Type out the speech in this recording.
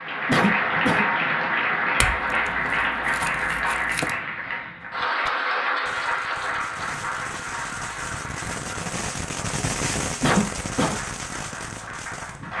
(no speech)